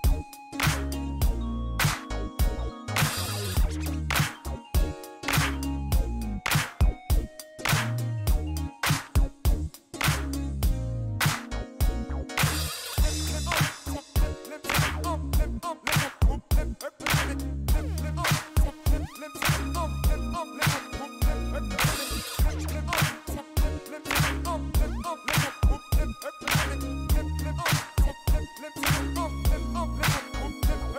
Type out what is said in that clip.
(no speech)